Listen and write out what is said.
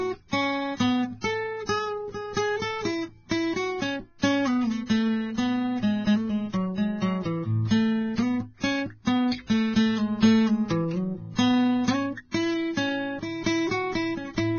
(no speech)